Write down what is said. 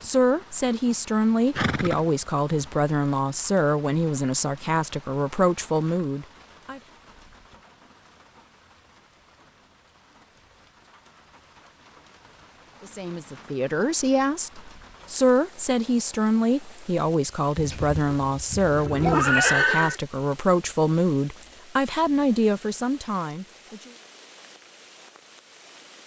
"Sir," said he sternly (he always called his brother-in-law "sir" when he was in a sarcastic or reproachful mood), "The same as the theatres?" he asked. "Sir," said he sternly (he always called his brother-in-law "sir" when he was in a sarcastic or reproachful mood), "I've had an idea for some time that you..."